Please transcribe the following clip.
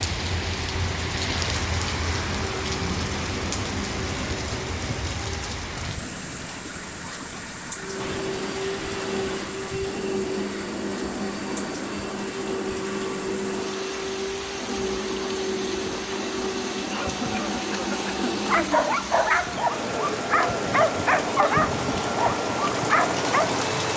(no speech)